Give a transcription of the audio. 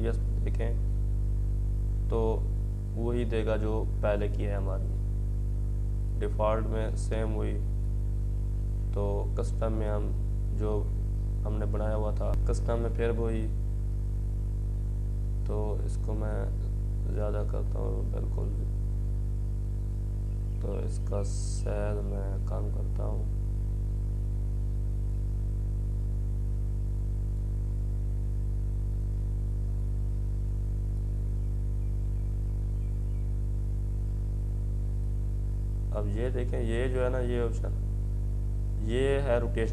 Yes देखें तो वही देगा जो पहले की है हमारी, डिफ़ॉल्ट में सेम हुई। तो कस्टम में हम जो हमने बनाया हुआ था कस्टम में फिर वही, तो इसको मैं ज़्यादा करता हूँ बिल्कुल, तो इसका साइज मैं कम करता हूँ। अब ये देखें, ये जो है ना, ये ऑप्शन ये है रोटेशन